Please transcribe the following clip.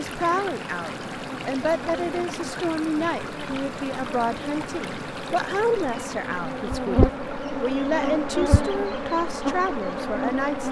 prowling out, and but that it is a stormy night, he would be abroad hunting. What ho, Master Owl, he squeaked. Will you let in 2 storm-tossed travelers for a night's